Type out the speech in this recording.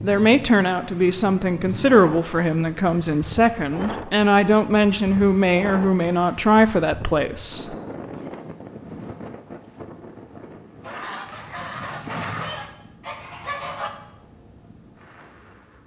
There may turn out to be something considerable for him that comes in second, and I don't mention who may or who may not try for that place.